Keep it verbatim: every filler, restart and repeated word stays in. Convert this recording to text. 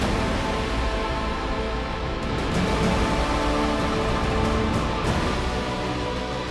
(no speech)